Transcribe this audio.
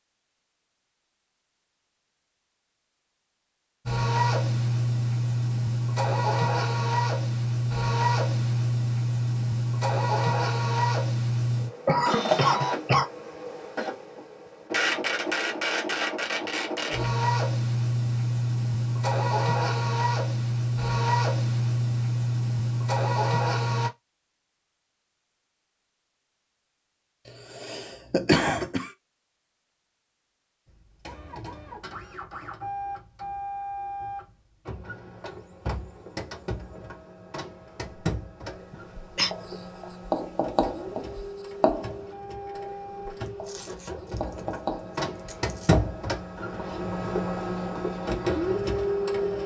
(no speech)